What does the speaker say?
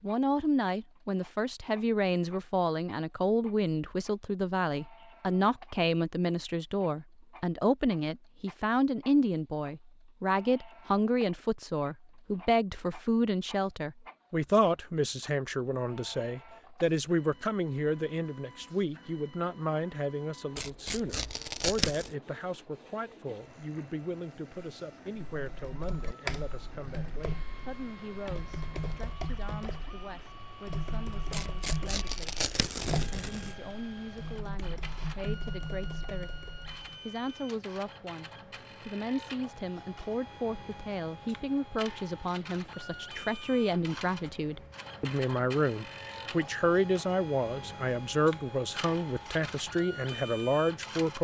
One autumn night, when the first heavy rains were falling and a cold wind whistled through the valley, a knock came at the minister's door, and opening it, he found an Indian boy, ragged, hungry, and footsore, who begged for food and shelter. "We thought," Mrs. Hampshire went on to say, "that as we were coming here the end of next week, you would not mind having us a little sooner, or that if the house were quite full, you would be willing to put us up anywhere till Monday and let us come back later." Suddenly he rose, stretched his arms to the west, where the sun was setting splendidly, and in his own musical language prayed to the Great Spirit. His answer was a rough one, for the men seized him and poured forth the tale, heaping reproaches upon him for such treachery and ingratitude. "Me in my room, which, hurried as I was, I observed was hung with tapestry and had a large 4